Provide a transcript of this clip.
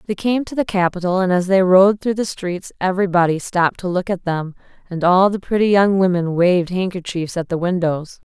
They came to the capital, and as they rode through the streets, everybody stopped to look at them, and all the pretty young women waved handkerchiefs at the windows.